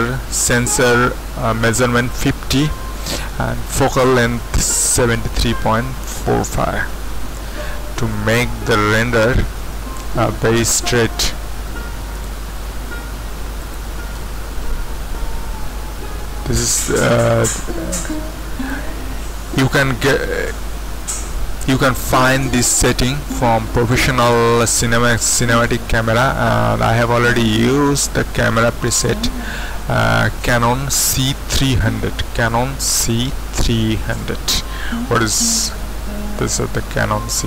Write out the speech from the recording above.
sensor measurement 50 and focal length 73.45 to make the render very straight. This is you can find this setting from professional cinematic camera, and I have already used the camera preset Canon C300. Canon C300. What is this? Of the Canon C300.